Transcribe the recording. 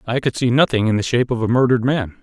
I could see nothing in the shape of a murdered man.